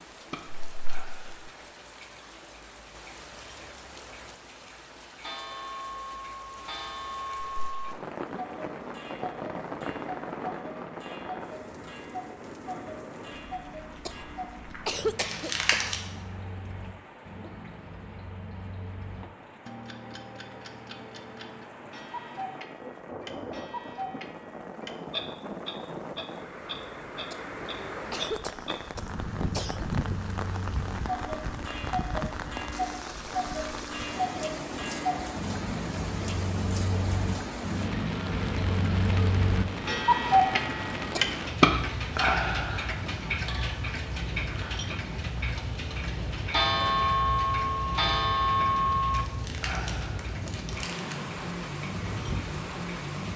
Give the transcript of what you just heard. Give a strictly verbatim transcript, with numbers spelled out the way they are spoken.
(no speech)